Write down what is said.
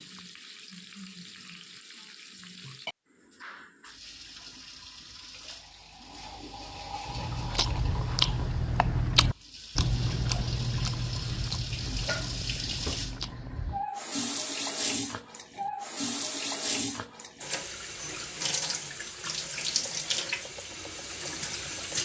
(no speech)